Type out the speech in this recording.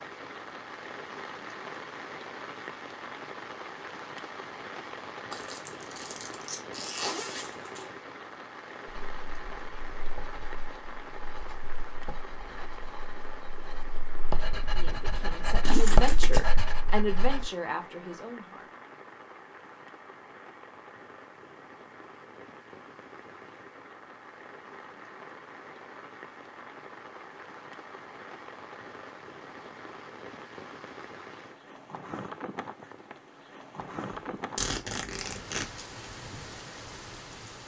became such an adventure after his own heart.